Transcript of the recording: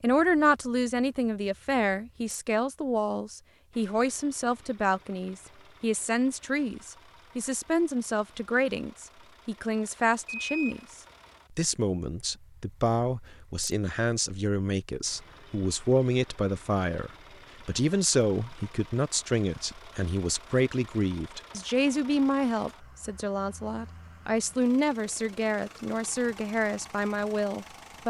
In order not to lose anything of the affair, he scales the walls, he hoists himself to balconies, he ascends trees, he suspends himself to gratings, he clings fast to chimneys. This moment, the bow was in the hands of Eurymachus, who was warming it by the fire. But even so, he could not string it, and he was greatly grieved. Jesu be my help, said Sir Launcelot. I slew never Sir Gareth nor Sir Gaheris by my will, but